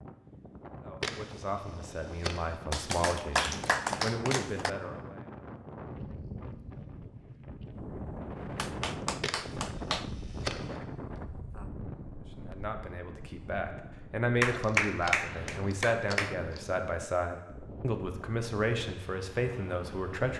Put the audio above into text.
Which has often beset me in life on small occasions, when it would have been better away. I had not been able to keep back, and I made a clumsy laugh at him, and we sat down together, side by side, mingled with commiseration for his faith in those who were treacherous.